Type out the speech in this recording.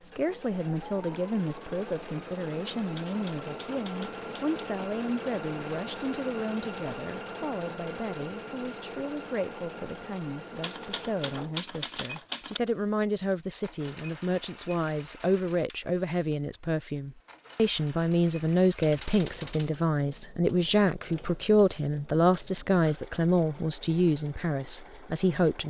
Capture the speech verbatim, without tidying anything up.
Scarcely had Matilda given this proof of consideration and amiable feeling, when Sally and Zebby rushed into the room together, followed by Betty, who was truly grateful for the kindness thus bestowed on her sister. She said it reminded her of the city and of merchants' wives, over-rich, over-heavy in its perfume. By means of a nosegay of pinks had been devised, and it was Jacques who procured him the last disguise that Clement was to use in Paris, as he hoped